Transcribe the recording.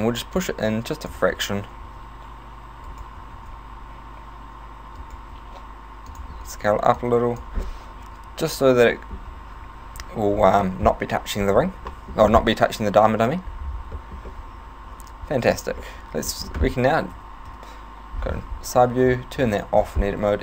We'll just push it in just a fraction. Scale it up a little, just so that it will not be touching the ring, or not be touching the diamond, I mean. Fantastic. We can now go side view, turn that off in edit mode,